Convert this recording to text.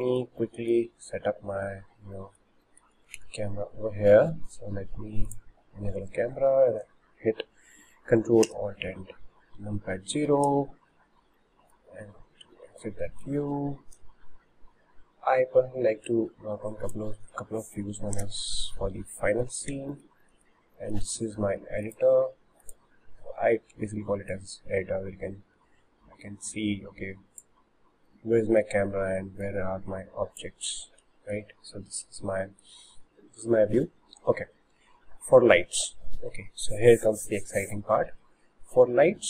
Let me quickly set up my camera over here. So let me enable camera and hit Ctrl+Alt and numpad 0 and exit that view. I personally like to work on couple of views. One is for the final scene, and this is my editor. I basically call it as editor, where I can see, okay, where is my camera and where are my objects, right? So this is my view. Okay, for lights. Okay, so here comes the exciting part. For lights,